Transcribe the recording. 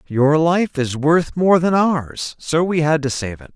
Your life is worth more than ours, so we had to save it.